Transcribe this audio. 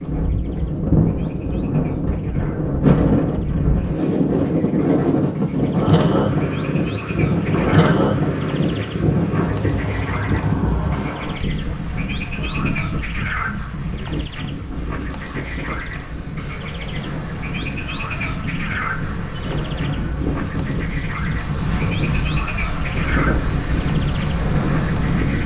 (no speech)